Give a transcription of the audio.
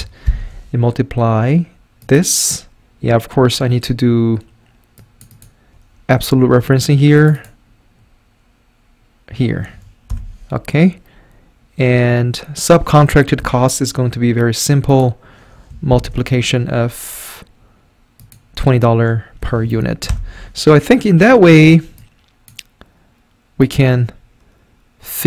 and multiply this. Yeah, of course I need to do absolute referencing here. Okay, and subcontracted cost is going to be very simple multiplication of $20 per unit. So I think in that way we can